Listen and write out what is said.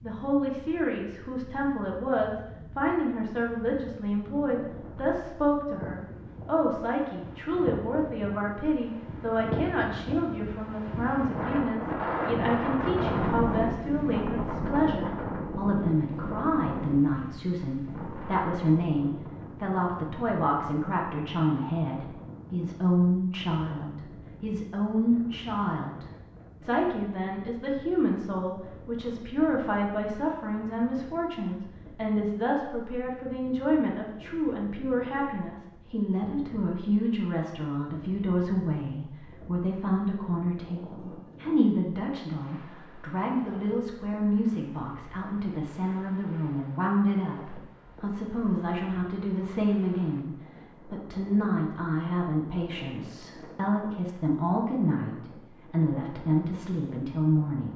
The holy Ceres, whose temple it was, finding her so religiously employed, thus spoke to her: "O Psyche, truly worthy of our pity, though I cannot shield you from the frowns of Venus, yet I can teach you how best to allay her displeasure." All of them had cried the night Susan, that was her name, fell off the toy box and cracked her china head. His own child, his own child. Psyche, then, is the human soul, which is purified by sufferings and misfortunes, and is thus prepared for the enjoyment of true and pure happiness. He led her to a huge restaurant a few doors away, where they found a corner table. Henny, the Dutch doll, dragged the little square music box out into the center of the room and wound it up. I suppose I shall have to do the same again, but tonight I haven't patience. Ella kissed them all good night and left them to sleep until morning.